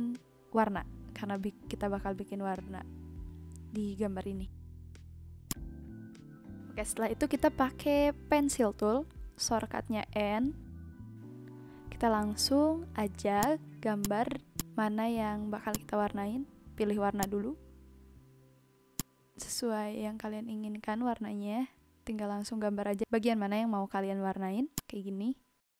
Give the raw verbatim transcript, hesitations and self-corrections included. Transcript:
warna, karena kita bakal bikin warna di gambar ini. Oke, setelah itu kita pakai pencil tool, shortcutnya N. Kita langsung aja gambar mana yang bakal kita warnain, pilih warna dulu sesuai yang kalian inginkan warnanya, tinggal langsung gambar aja bagian mana yang mau kalian warnain, kayak gini.